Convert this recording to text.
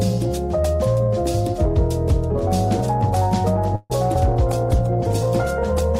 (no speech)